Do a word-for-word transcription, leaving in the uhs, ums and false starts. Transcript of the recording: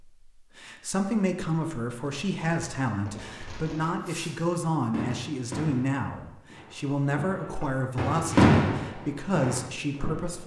Something may come of her, for she has talent, but not if she goes on as she is doing now. She will never acquire velocity because she purposefully